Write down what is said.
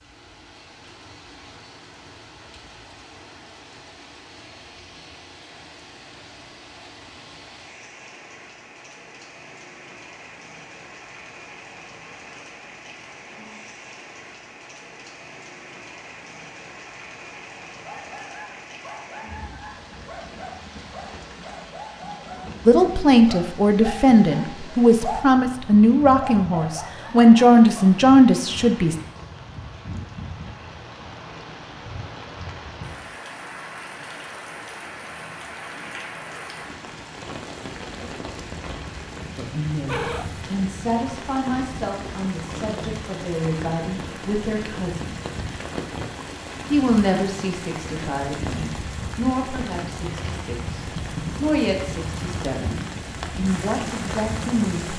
Little plaintiff or defendant who is promised a new rocking horse when jaundice and jaundice should be and satisfy myself on the subject of their residing with their cousin. He will never see 65 again, nor perhaps 66, nor yet 67. In what exactly